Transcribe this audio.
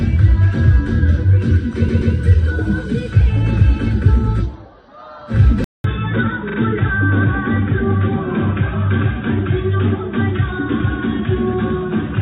(no speech)